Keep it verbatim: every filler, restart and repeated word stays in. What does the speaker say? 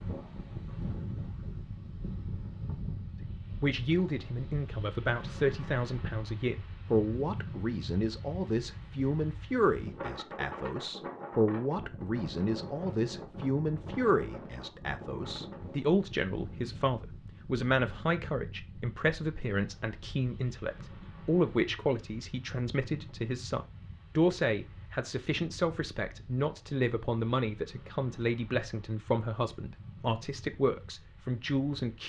which yielded him an income of about thirty thousand pounds a year. For what reason is all this fume and fury? Asked Athos. For what reason is all this fume and fury? Asked Athos. The old general, his father, was a man of high courage, impressive appearance, and keen intellect, all of which qualities he transmitted to his son. D'Orsay had sufficient self-respect not to live upon the money that had come to Lady Blessington from her husband. Artistic works, from jewels and